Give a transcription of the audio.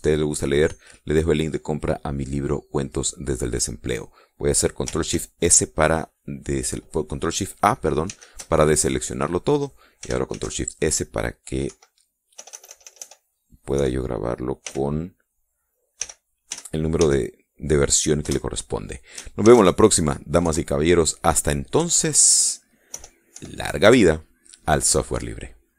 ustedes les gusta leer, les dejo el link de compra a mi libro Cuentos desde el desempleo. Voy a hacer Control-Shift-S para Control-Shift-A, perdón, para deseleccionarlo todo. Y ahora Control-Shift-S para que pueda yo grabarlo con el número de versión que le corresponde. Nos vemos la próxima, damas y caballeros. Hasta entonces, larga vida al software libre.